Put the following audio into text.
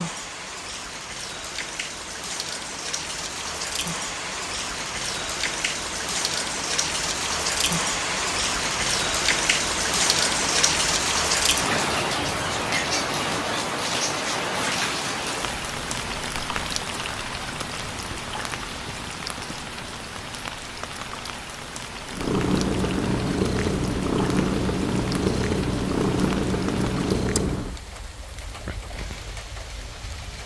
(no speech)